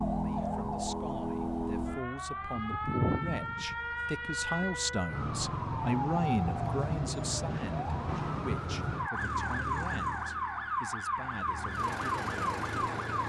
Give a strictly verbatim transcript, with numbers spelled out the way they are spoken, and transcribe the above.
From the sky there falls upon the poor wretch, thick as hailstones, a rain of grains of sand, which, for the tiny ant, is as bad as a regular